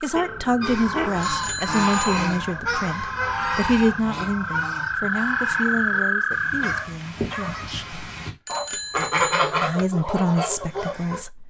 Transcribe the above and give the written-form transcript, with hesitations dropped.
His heart tugged in his breast as he mentally measured the print, but he did not linger, for now the feeling arose that he was being watched. He isn't put on his spectacles.